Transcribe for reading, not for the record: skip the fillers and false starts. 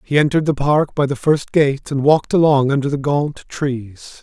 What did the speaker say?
He entered the park by the first gate and walked along under the gaunt trees.